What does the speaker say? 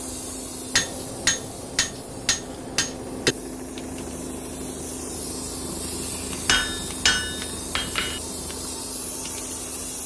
(no speech)